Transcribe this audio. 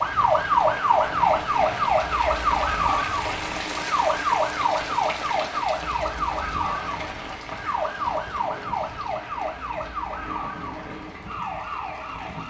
(no speech)